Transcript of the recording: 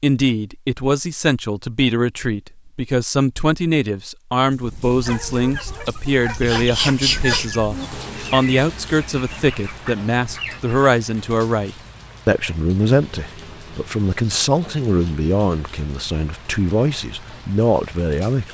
Indeed, it was essential to beat a retreat, because some 20 natives, armed with bows and slings, appeared barely 100 paces off, on the outskirts of a thicket that masked the horizon to our right. The reception room was empty, but from the consulting room beyond came the sound of 2 voices, not very amicable.